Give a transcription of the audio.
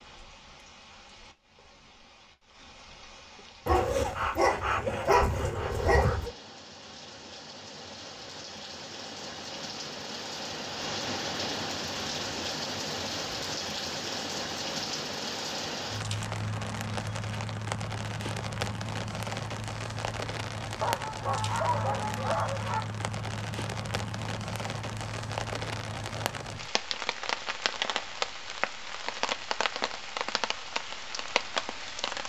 (no speech)